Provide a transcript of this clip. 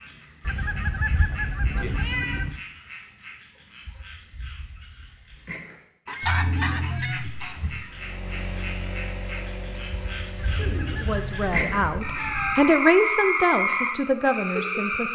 Was read out, and it raised some doubts as to the governor's simplicity.